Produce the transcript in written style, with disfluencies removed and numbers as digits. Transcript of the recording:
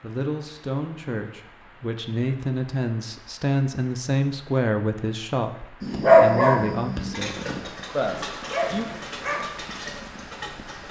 The little stone church which Nathan attends stands in the same square with his shop, and nearly opposite.